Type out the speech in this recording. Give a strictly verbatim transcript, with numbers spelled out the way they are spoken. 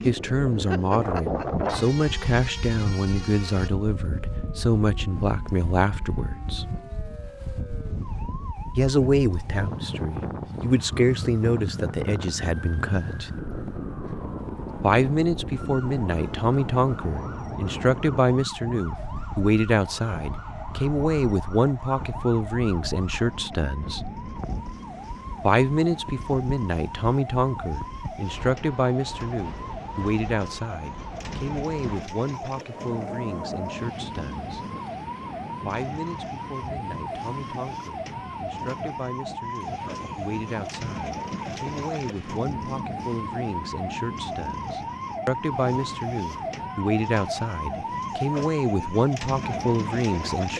His terms are moderate, so much cash down when the goods are delivered, so much in blackmail afterwards. He has a way with tapestry. You would scarcely notice that the edges had been cut. Five minutes before midnight, Tommy Tonker, instructed by Mister Noof, who waited outside, came away with one pocket full of rings and shirt studs. Five minutes before midnight, Tommy Tonker, instructed by Mister Noof, who waited outside, came away with one pocket full of rings and shirt studs. Five minutes before midnight, Tommy Tonker, instructed by Mister Noof, who waited outside, came away with one pocket full of rings and shirt studs. Instructed by Mister Noof, who waited outside, came away with one pocket full of rings and shirt